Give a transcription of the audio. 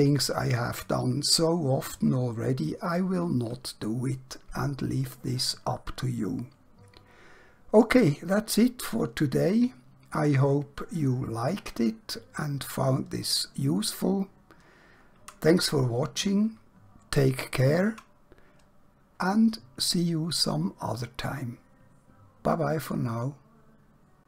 things I have done so often already, I will not do it and leave this up to you. Okay, that's it for today. I hope you liked it and found this useful. Thanks for watching, take care, and see you some other time. Bye bye for now.